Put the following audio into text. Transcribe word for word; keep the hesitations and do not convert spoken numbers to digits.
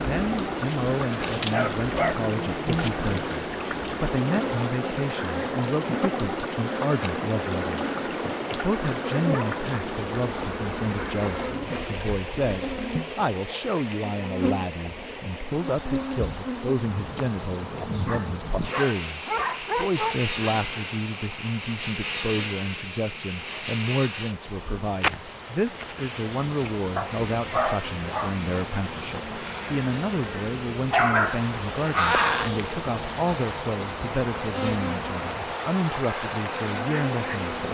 Then M O and Edna went to college at different places, but they met on vacations and wrote frequent and ardent love letters. Both had genuine attacks of love sickness and of jealousy. The boy said, "I will show you I am a laddie," and pulled up his kilt, exposing his genitals and then his posterior. Boisterous laughter greeted the indecent exposure and suggestion, and more drinks were provided. This is the one reward held out to Prussians during their apprenticeship. He and another boy were once in an abandoned garden, and they took off all their clothes to better to examine each other, uninterruptedly for a year and a half,